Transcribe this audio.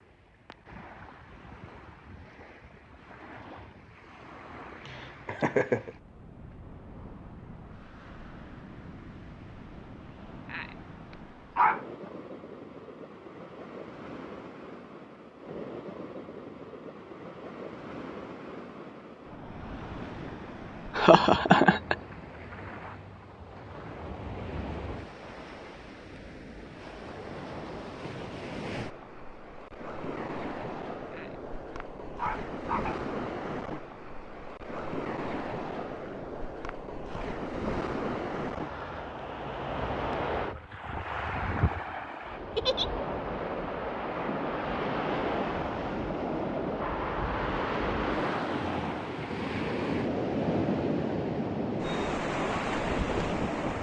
(no speech)